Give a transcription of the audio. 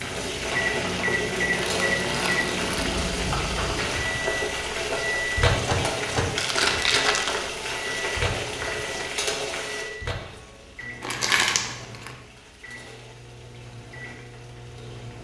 (no speech)